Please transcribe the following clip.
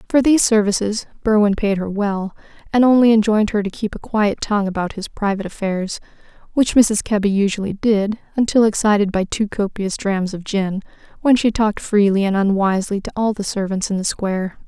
For these services, Berwin paid her well, and only enjoined her to keep a quiet tongue about his private affairs, which Mrs. Kebby usually did, until excited by 2 copious drams of gin, when she talked freely and unwisely to all the servants in the square.